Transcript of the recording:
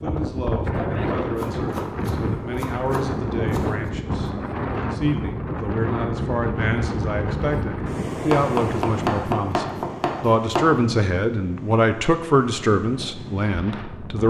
Food is love, utterance of work, so that many hours of the day branches. This evening, though we're not as far advanced as I expected, the outlook is much more promising. Thought disturbance ahead, and what I took for disturbance, land, to the